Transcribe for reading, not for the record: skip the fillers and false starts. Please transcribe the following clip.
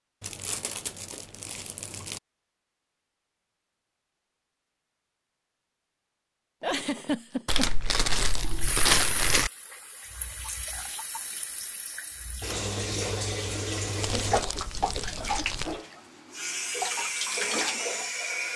(no speech)